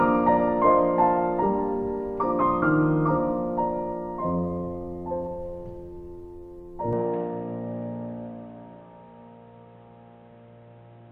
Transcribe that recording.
(no speech)